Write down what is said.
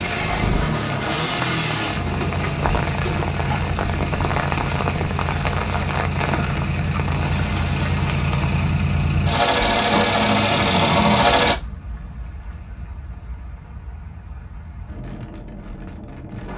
(no speech)